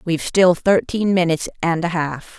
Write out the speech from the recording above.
We've still 13 minutes and a half.